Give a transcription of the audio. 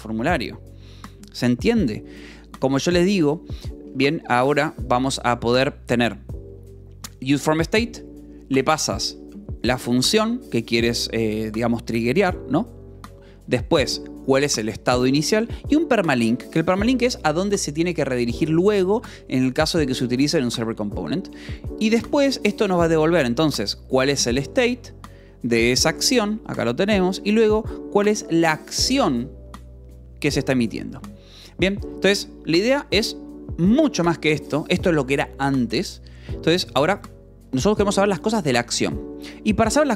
formulario. ¿Se entiende? Como yo les digo, bien, ahora vamos a poder tener useFromState, le pasas la función que quieres, digamos, triggerear, ¿no? Después, cuál es el estado inicial y un permalink, que el permalink es a dónde se tiene que redirigir luego en el caso de que se utilice en un server component. Y después esto nos va a devolver entonces cuál es el state de esa acción, acá lo tenemos, y luego cuál es la acción que se está emitiendo. Bien, entonces la idea es mucho más que esto. Esto es lo que era antes. Entonces ahora nosotros queremos saber las cosas de la acción. Y para saber las